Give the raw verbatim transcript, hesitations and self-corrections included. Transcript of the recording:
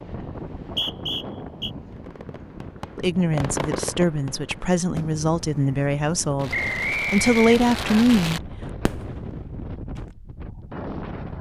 Ignorance of the disturbance which presently resulted in the Barry household until the late afternoon,